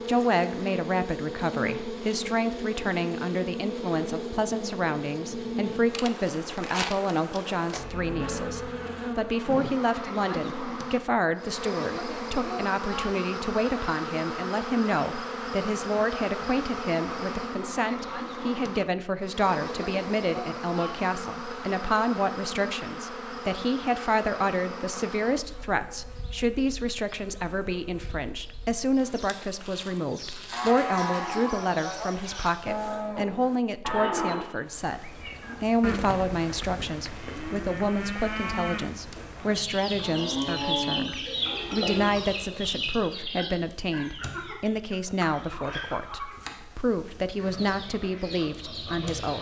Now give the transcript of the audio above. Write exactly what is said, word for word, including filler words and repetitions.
Doeg made a rapid recovery, his strength returning under the influence of pleasant surroundings and frequent visits from Ethel and Uncle John's three nieces. But before he left London, Giffard, the steward, took an opportunity to wait upon him and let him know that his lord had acquainted him with the consent he had given for his daughter to be admitted at Elmwood Castle, and upon what restrictions; that he had farther uttered the severest threats should these restrictions ever be infringed. As soon as the breakfast was removed, Lord Elmwood drew the letter from his pocket, and holding it towards Sandford, said, "Naomi followed my instructions with a woman's quick intelligence where stratagems are concerned. We denied that sufficient proof had been obtained in the case now before the court, proved that he was not to be believed on his oath.